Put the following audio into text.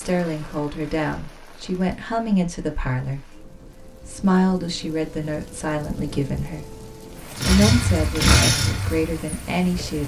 Sterling pulled her down. She went humming into the parlor, smiled as she read the note silently given her, and then said with an effort greater than any she had